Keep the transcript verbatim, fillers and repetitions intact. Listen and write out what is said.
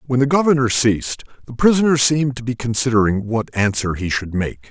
When the governor ceased, the prisoner seemed to be considering what answer he should make.